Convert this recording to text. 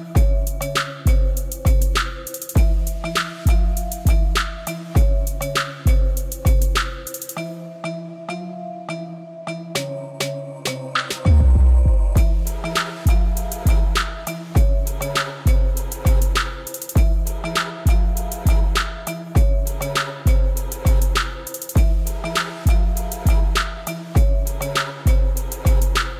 (no speech)